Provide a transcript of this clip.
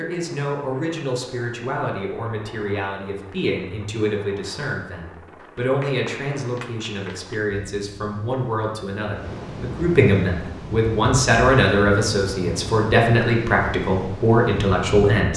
There is no original spirituality or materiality of being intuitively discerned then, but only a translocation of experiences from one world to another, a grouping of them, with one set or another of associates for definitely practical or intellectual ends.